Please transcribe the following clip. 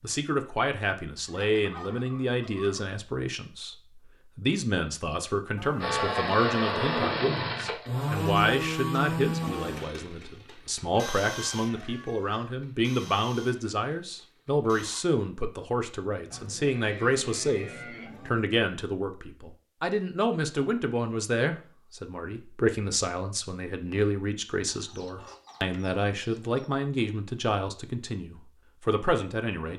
The secret of quiet happiness lay in limiting the ideas and aspirations. These men's thoughts were conterminous with the margin of the Hintock Woodlands, and why should not his be likewise limited? A small practice among the people around him being the bound of his desires? Milbury soon put the horse to rights, and seeing that Grace was safe, turned again to the work people. "I didn't know Mr. Winterbourne was there," said Marty, breaking the silence when they had nearly reached Grace's door. "And that I should like my engagement to Giles to continue, for the present at any rate,